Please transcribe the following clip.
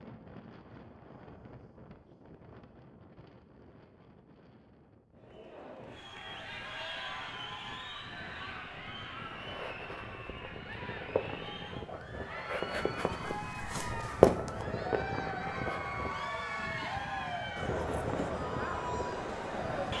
(no speech)